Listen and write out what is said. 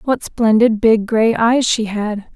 What splendid big gray eyes she had!